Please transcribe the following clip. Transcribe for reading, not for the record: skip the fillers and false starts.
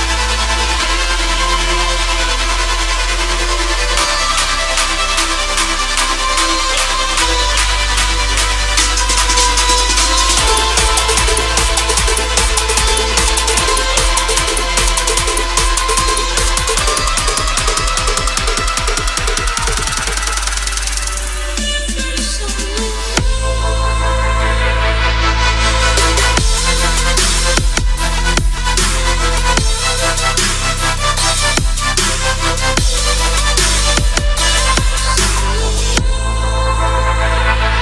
(no speech)